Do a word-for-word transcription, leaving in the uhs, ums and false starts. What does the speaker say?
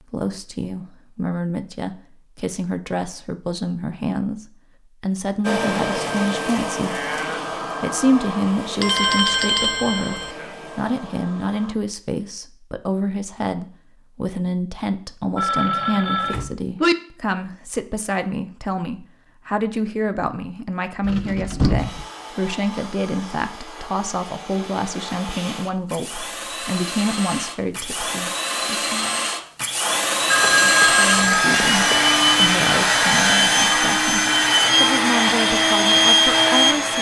Close to you, murmured Mitya, kissing her dress, her bosom, her hands, and suddenly he had a strange fancy. It seemed to him that she was looking straight before her, not at him, not into his face, but over his head, with an intent, almost uncanny fixity. Come, sit beside me, tell me, how did you hear about me and my coming here yesterday? Grushenka did, in fact, toss off a whole glass of champagne at one gulp, and became at once very tipsy.